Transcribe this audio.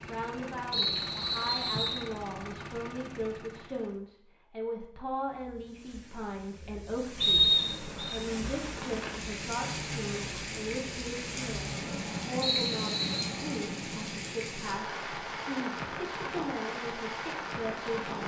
Round about it a high outer wall was firmly built with stones, and with tall and leafy pines and oak trees, and in this cliff it had got between a rickety hill and a horrible mountain, who, as the ship passed, seemed to stick to the man with his 6 red bridgemen.